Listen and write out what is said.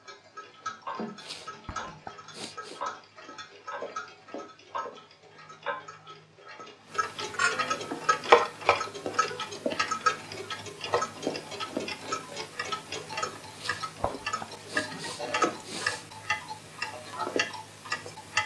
(no speech)